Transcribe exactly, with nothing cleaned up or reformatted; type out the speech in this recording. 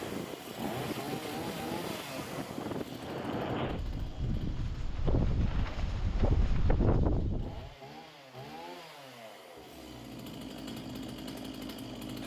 (no speech)